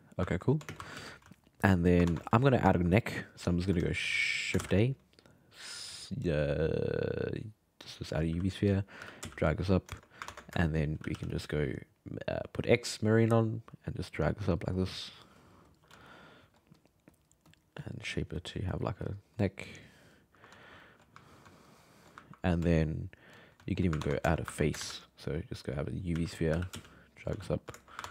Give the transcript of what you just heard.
Okay, cool. And then I'm going to add a neck. So I'm just going to go Shift A. Just add a UV sphere, drag this up, and then we can just go put X mirroring on and just drag this up like this. And shape it to have like a neck. And then you can even go add a face. So just go have a UV sphere, drag this up,